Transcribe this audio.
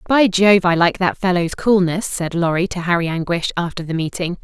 "By Jove, I like that fellow's coolness," said Laurie to Harry Anguish after the meeting.